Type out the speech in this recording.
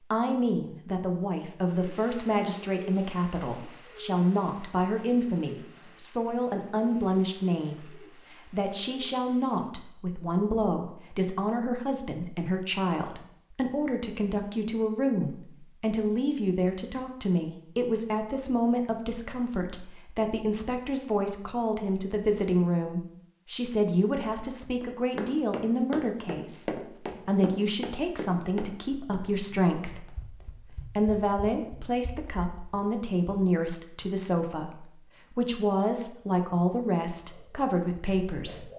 I mean that the wife of the first magistrate in the capital shall not by her infamy soil an unblemished name, that she shall not with one blow dishonor her husband and her child. In order to conduct you to a room, and to leave you there to talk to me." It was at this moment of discomfort that the inspector's voice called him to the visiting room. "She said you would have to speak a great deal in the murder case, and that you should take something to keep up your strength." And the valet placed the cup on the table nearest to the sofa, which was, like all the rest, covered with papers.